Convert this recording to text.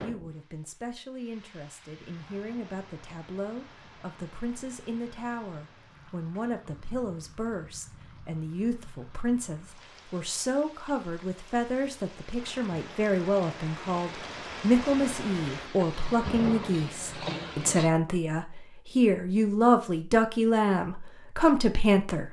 You would have been specially interested in hearing about the tableau of the princes in the tower when one of the pillows burst, and the youthful princes were so covered with feathers that the picture might very well have been called Michaelmas Eve, or Plucking the Geese. Said Anthea, "Here, you lovely ducky lamb, come to Panther,